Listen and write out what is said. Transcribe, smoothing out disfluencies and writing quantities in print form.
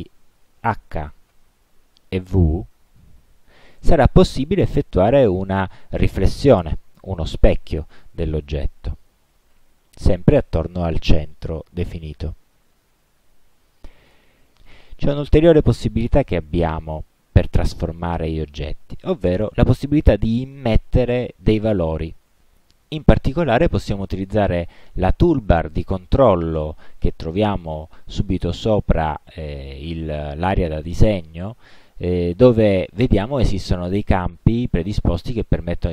H e V, sarà possibile effettuare una riflessione, uno specchio dell'oggetto, sempre attorno al centro definito. C'è un'ulteriore possibilità che abbiamo per trasformare gli oggetti, ovvero la possibilità di immettere dei valori. In particolare possiamo utilizzare la toolbar di controllo che troviamo subito sopra l'area da disegno, dove vediamo esistono dei campi predisposti che permettono